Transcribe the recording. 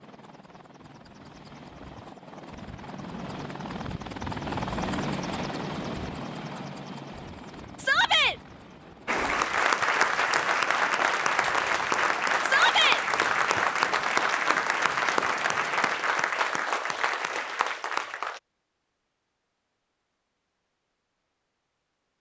(no speech)